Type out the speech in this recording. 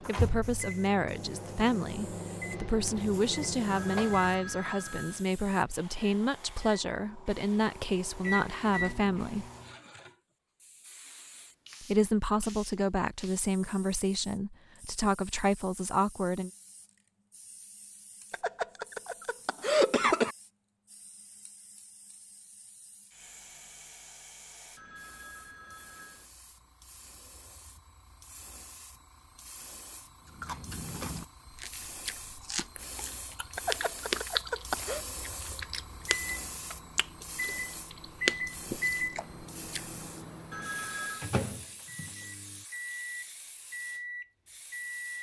If the purpose of marriage is the family, the person who wishes to have many wives or husbands may perhaps obtain much pleasure, but in that case will not have a family. It is impossible to go back to the same conversation. To talk of trifles is awkward and